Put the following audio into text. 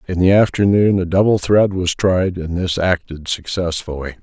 In the afternoon, a double thread was tried, and this acted successfully.